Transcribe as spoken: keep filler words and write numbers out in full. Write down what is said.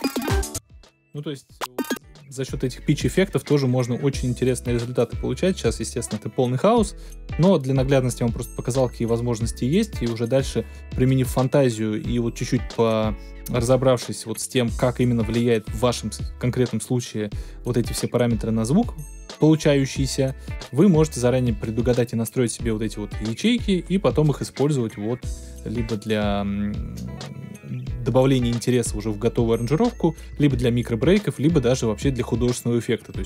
Ну, то есть за счет этих питч-эффектов тоже можно очень интересные результаты получать. Сейчас, естественно, это полный хаос, но для наглядности я вам просто показал, какие возможности есть, и уже дальше, применив фантазию и вот чуть-чуть по... разобравшись вот с тем, как именно влияет в вашем конкретном случае вот эти все параметры на звук, получающиеся, вы можете заранее предугадать и настроить себе вот эти вот ячейки, и потом их использовать вот либо для добавления интереса уже в готовую аранжировку, либо для микробрейков, либо даже вообще для художественного эффекта. То есть